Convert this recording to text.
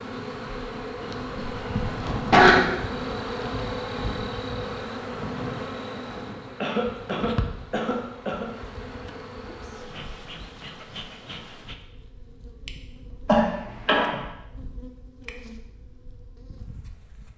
(no speech)